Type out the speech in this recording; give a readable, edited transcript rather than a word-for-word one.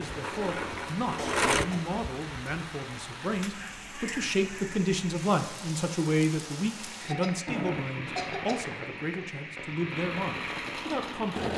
before, not to remodel the manifoldness of brains, but to shape the conditions of life in such a way that the weak and unstable brains also have a greater chance to live their lives without conflict